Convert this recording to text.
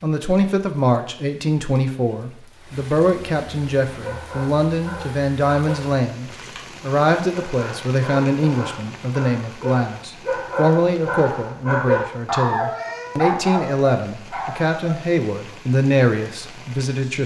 On the 25th of March, 1824, the Berwick Captain Geoffrey, from London to Van Diemen's Land, arrived at the place where they found an Englishman of the name of Glass, formerly a corporal in the British artillery. In 1811, the Captain Haywood and the Nereus visited Tristan.